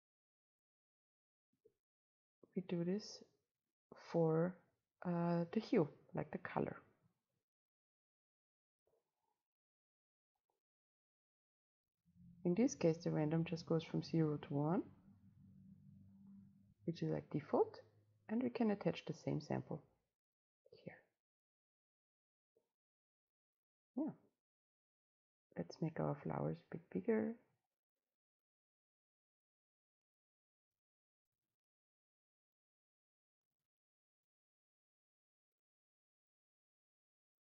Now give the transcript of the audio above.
we do this for the hue, like the color. In this case, the random just goes from 0 to 1, which is like default, and we can attach the same sample here. Yeah. Let's make our flowers a bit bigger.